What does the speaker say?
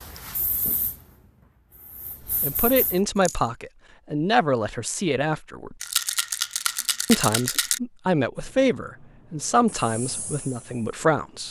and put it into my pocket and never let her see it afterward. Sometimes I met with favor, and sometimes with nothing but frowns.